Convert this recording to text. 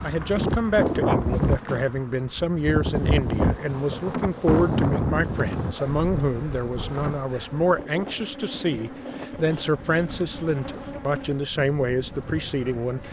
I had just come back to England after having been some years in India, and was looking forward to meet my friends, among whom there was none I was more anxious to see than Sir Francis Linton, much in the same way as the preceding one,